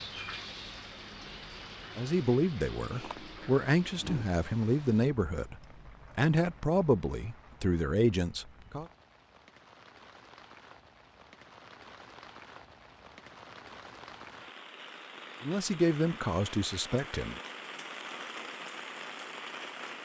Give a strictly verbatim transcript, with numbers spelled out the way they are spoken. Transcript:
as he believed they were, were anxious to have him leave the neighborhood, and had probably, through their agents, caused unless he gave them cause to suspect him.